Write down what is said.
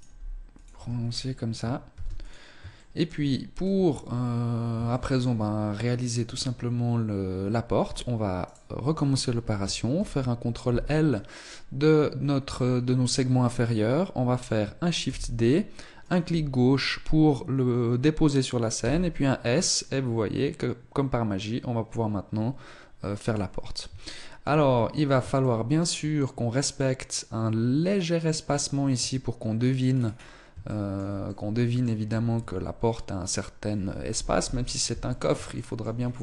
prononcer comme ça. Et puis pour à présent réaliser tout simplement la porte, on va recommencer l'opération, faire un CTRL L de nos segments inférieurs, on va faire un SHIFT D, un clic gauche pour le déposer sur la scène et puis un S, et vous voyez que comme par magie on va pouvoir maintenant faire la porte. Alors il va falloir bien sûr qu'on respecte un léger espacement ici pour qu'on devine évidemment que la porte a un certain espace, même si c'est un coffre, il faudra bien pouvoir